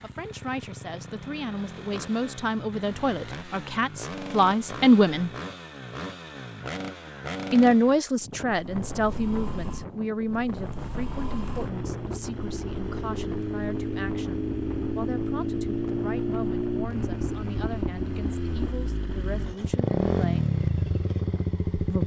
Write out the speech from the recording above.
A French writer says the three animals that waste most time over their toilet are cats, flies, and women. In their noiseless tread and stealthy movements, we are reminded of the frequent importance of secrecy and caution prior to action, while their promptitude at the right moment warns us, on the other hand, against the evils of irresolution and delay.